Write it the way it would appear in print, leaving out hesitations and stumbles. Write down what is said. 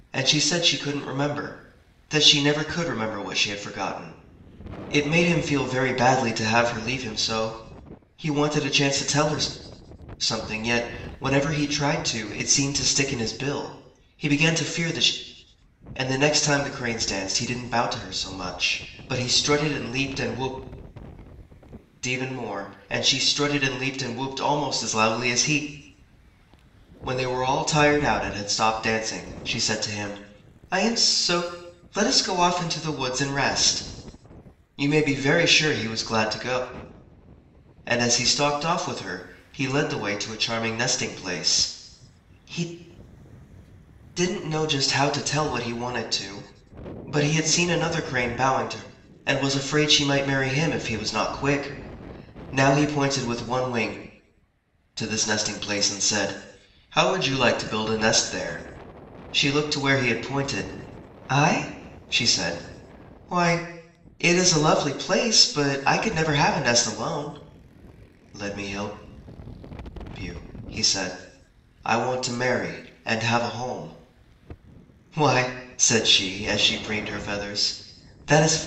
And she said she couldn't remember, that she never could remember what she had forgotten. It made him feel very badly to have her leave him so. He wanted a chance to tell her something, yet whenever he tried to, it seemed to stick in his bill. He began to fear that and the next time the cranes danced, he didn't bow to her so much, but he strutted and leaped and whooped even more, and she strutted and leaped and whooped almost as loudly as he. When they were all tired out and had stopped dancing, she said to him, let us go off into the woods and rest. You may be very sure he was glad to go. And as he stalked off with her, he led the way to a charming nesting place. He didn't know just how to tell what he wanted to, but he had seen another crane bowing to her, and was afraid she might marry him if he was not quick. Now he pointed with one wing to this nesting place and said, "How would you like to build a nest there?" She looked to where he had pointed. "I?" she said. "Why, it is a lovely place, but I could never have a nest alone." "Let me help you," he said. "I want to marry and have a home." "Why," said she, as she preened her feathers, "that is